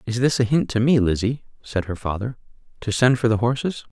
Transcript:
"Is this a hint to me, Lizzie," said her father, "to send for the horses?"